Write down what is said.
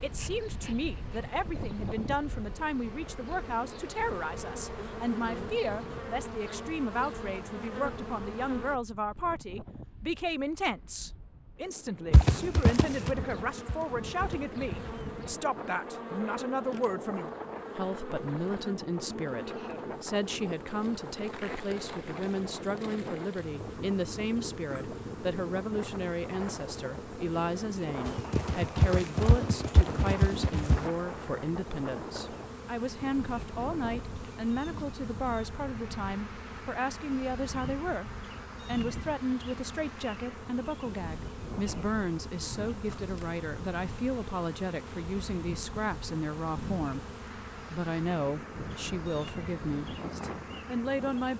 It seemed to me that everything had been done from the time we reached the workhouse to terrorize us, and my fear lest the extreme of outrage would be worked upon the young girls of our party became intense. Instantly, Superintendent Whitaker rushed forward, shouting at me, "Stop that! Not another word from you!" Health, but militant in spirit, said she had come to take her place with the women struggling for liberty in the same spirit that her revolutionary ancestor, Eliza Zane, had carried bullets to the fighters in the War for Independence. I was handcuffed all night and manacled to the bars part of the time for asking the others how they were, and was threatened with a straitjacket and a buckle gag. Miss Burns is so gifted a writer that I feel apologetic for using these scraps in their raw form, but I know she will forgive me. And laid on my